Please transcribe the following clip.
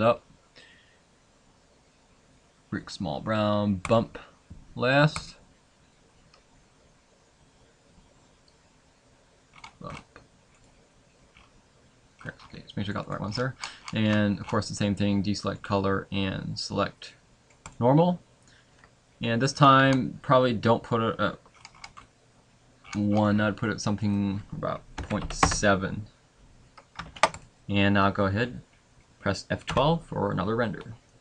up. Brick small brown, bump last. Bump. Correct. Okay, just make sure I got the right ones there. And of course the same thing, deselect color and select normal. And this time probably don't put it at 1, I'd put it something about 0.7. And now go ahead, press F12 for another render.